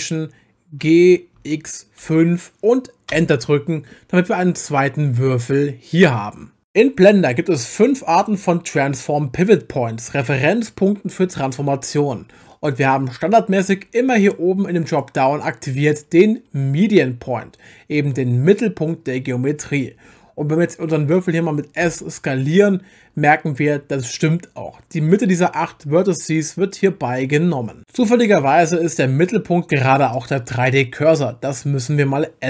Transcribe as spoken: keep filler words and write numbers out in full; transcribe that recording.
G X fünf und Enter drücken, damit wir einen zweiten Würfel hier haben. In Blender gibt es fünf Arten von Transform Pivot Points, Referenzpunkten für Transformationen. Und wir haben standardmäßig immer hier oben in dem Dropdown aktiviert den Median Point, eben den Mittelpunkt der Geometrie. Und wenn wir jetzt unseren Würfel hier mal mit S skalieren, merken wir, das stimmt auch. Die Mitte dieser acht Vertices wird hierbei genommen. Zufälligerweise ist der Mittelpunkt gerade auch der drei D Cursor. Das müssen wir mal ändern.